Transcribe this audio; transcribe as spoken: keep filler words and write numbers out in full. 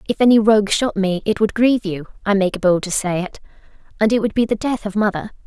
If any rogue shot me, it would grieve you, I make bold to say it, and it would be the death of mother.